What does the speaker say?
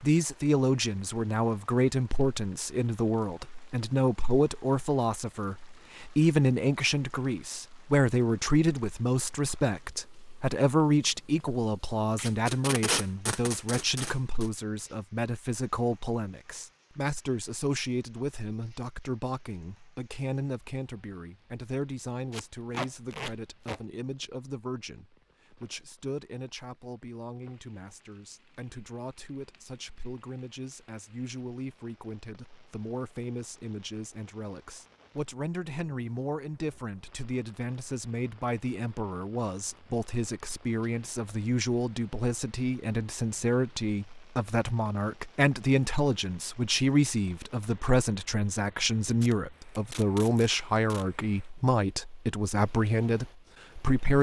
These theologians were now of great importance in the world, and no poet or philosopher, even in ancient Greece, where they were treated with most respect, had ever reached equal applause and admiration with those wretched composers of metaphysical polemics. Masters associated with him Dr. Bocking, a canon of Canterbury, and their design was to raise the credit of an image of the Virgin, which stood in a chapel belonging to Masters, and to draw to it such pilgrimages as usually frequented the more famous images and relics. What rendered Henry more indifferent to the advances made by the Emperor was both his experience of the usual duplicity and insincerity of that monarch, and the intelligence which he received of the present transactions in Europe of the Romish hierarchy might, it was apprehended, prepare